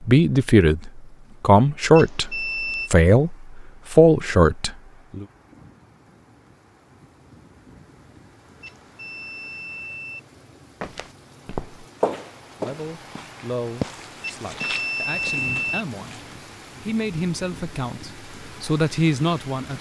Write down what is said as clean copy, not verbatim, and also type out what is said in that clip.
Be defeated. Come short. Fail. Fall short. Level, low, slide. Actually, am one. He made himself a count, so that he is not one at